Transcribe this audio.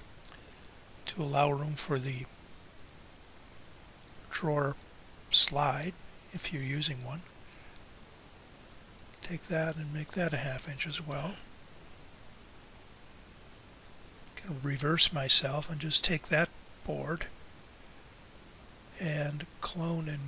to allow room for the drawer slide if you're using one. Take that and make that a 1/2 inch as well. I'm going to reverse myself and just take that board and clone and